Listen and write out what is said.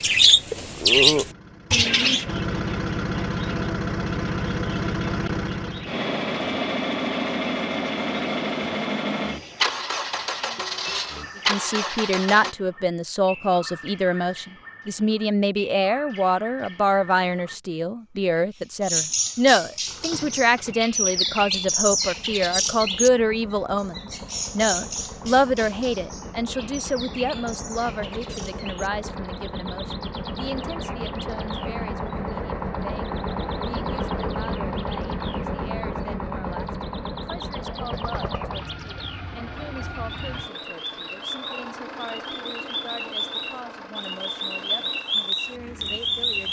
Conceive Peter not to have been the sole cause of either emotion. This medium may be air, water, a bar of iron or steel, the earth, etc. Note, things which are accidentally the causes of hope or fear are called good or evil omens. Note, love it or hate it, and shall do so with the utmost love or hatred that can arise from the given emotion. The intensity of tones varies with the medium conveyed, being usually louder at night because the air is then more elastic. Pleasure is called love towards Peter, and pain is called hatred towards Peter, simply insofar as Peter is regarded as the cause of one emotion or the other, in the series of 8 billiards.